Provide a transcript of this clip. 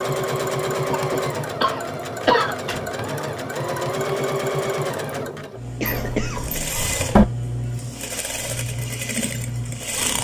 (no speech)